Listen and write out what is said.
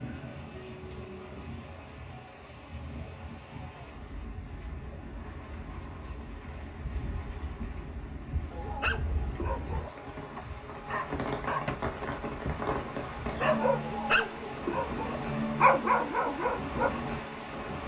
(no speech)